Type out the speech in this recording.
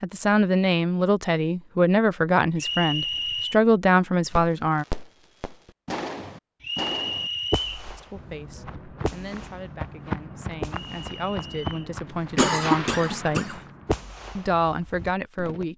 At the sound of the name, little Teddy, who had never forgotten his friend, struggled down from his father's arm, face, and then trotted back again, saying, as he always did when disappointed with a wrong course sight, "Doll, and forgot it for a week.